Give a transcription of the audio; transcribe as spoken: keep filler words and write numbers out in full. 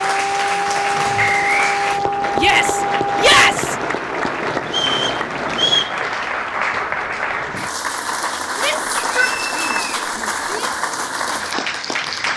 Yes! Yes!